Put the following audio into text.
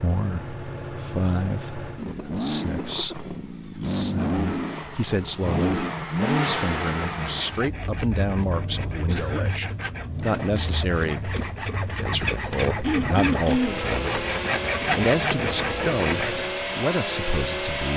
4, 5, 6, 7, he said slowly, running his finger and making straight up and down marks on the window ledge. Not necessary, answered Nicole. Not at all, confirmed. And as to the snow, let us suppose it to be